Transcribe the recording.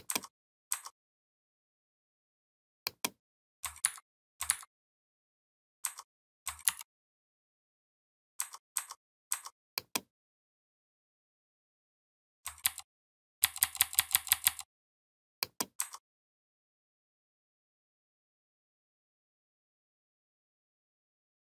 (no speech)